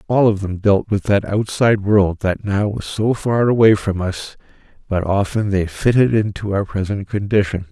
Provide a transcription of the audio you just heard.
All of them dealt with that outside world that now was so far away from us, but often they fitted into our present condition.